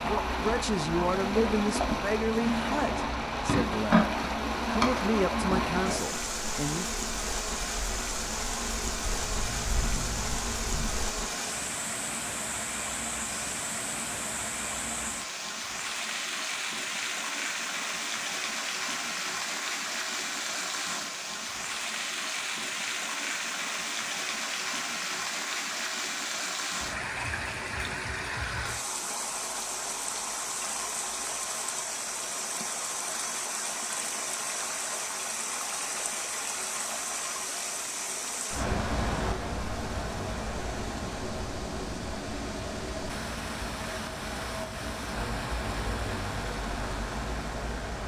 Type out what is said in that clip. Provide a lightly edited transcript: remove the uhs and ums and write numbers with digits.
"What wretches you are to live in this beggarly hut," said the lad. "Come with me up to my castle, and